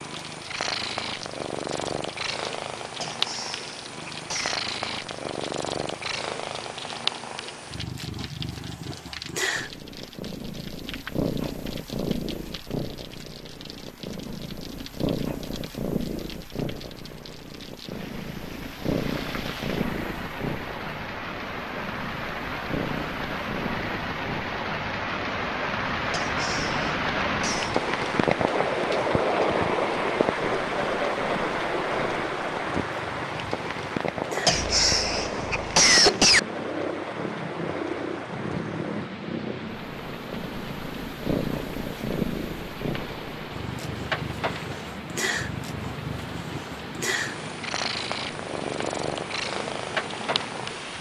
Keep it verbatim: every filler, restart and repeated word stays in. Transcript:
(no speech)